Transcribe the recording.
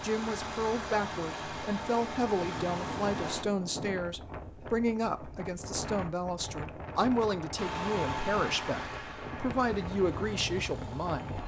Jim was hurled backward and fell heavily down the flight of stone stairs, bringing up against the stone balustrade. "I'm willing to take you and Parrish back, provided you agree she shall be mine.